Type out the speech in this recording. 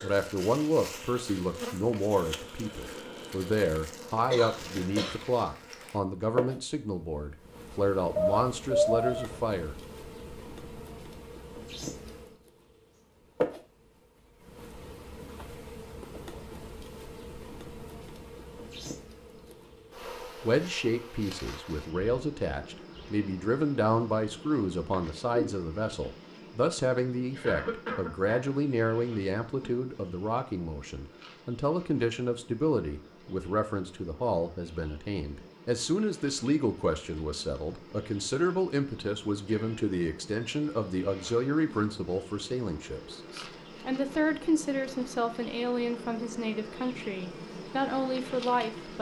But after one look, Percy looked no more at the people, for there, high up beneath the clock, on the government signal board, flared out monstrous letters of fire. Wedge-shaped pieces with rails attached may be driven down by screws upon the sides of the vessel, thus having the effect of gradually narrowing the amplitude of the rocking motion until a condition of stability with reference to the hull has been attained. As soon as this legal question was settled, a considerable impetus was given to the extension of the auxiliary principle for sailing ships. And the third considers himself an alien from his native country, not only for life,